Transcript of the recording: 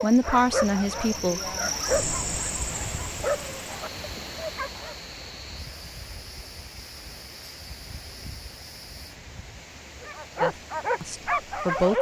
When the parson and his people for both